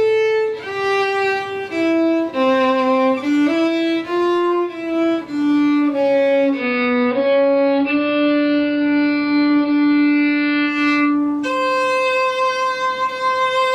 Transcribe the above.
(no speech)